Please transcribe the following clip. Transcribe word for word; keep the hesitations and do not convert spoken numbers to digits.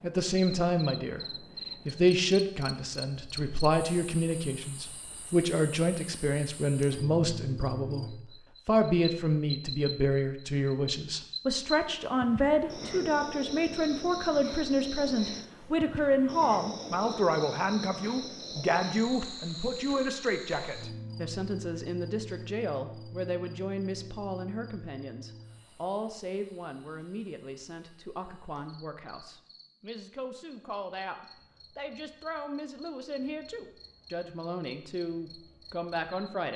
At the same time, my dear, if they should condescend to reply to your communications, which our joint experience renders most improbable, far be it from me to be a barrier to your wishes. Was stretched on bed, two doctors, matron, four colored prisoners present, Whitaker in hall. Mouth, or I will handcuff you, gag you, and put you in a straitjacket. Their sentences in the district jail, where they would join Miss Paul and her companions. All save one were immediately sent to Occoquan workhouse. Missus Kosu called out, "They've just thrown Missus Lewis in here too." Judge Maloney to come back on Friday.